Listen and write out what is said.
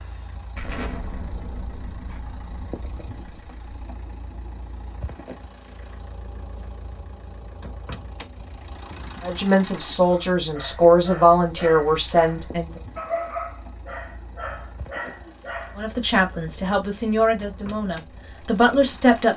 Regiments of soldiers and scores of volunteers were sent into one of the chaplains to help the Signora Desdemona. The butler stepped up